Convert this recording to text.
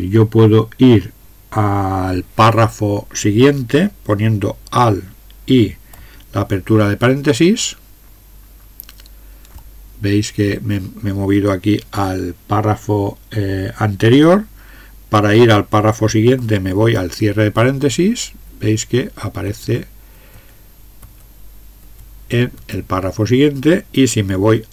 yo puedo ir al párrafo siguiente poniendo al y la apertura de paréntesis. Veis que me he movido aquí al párrafo anterior. Para ir al párrafo siguiente me voy al cierre de paréntesis. Veis que aparece en el párrafo siguiente, y si me voy